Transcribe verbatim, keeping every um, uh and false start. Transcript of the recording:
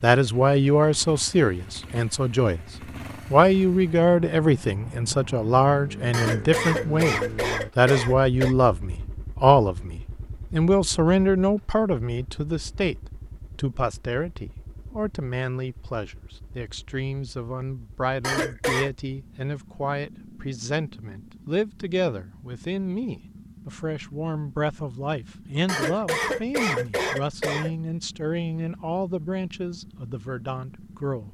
That is why you are so serious and so joyous. Why you regard everything in such a large and indifferent way. That is why you love me, all of me, and will surrender no part of me to the state, to posterity, or to manly pleasures, the extremes of unbridled gaiety and of quiet presentiment live together within me. The fresh warm breath of life and love fan me, rustling and stirring in all the branches of the verdant grove.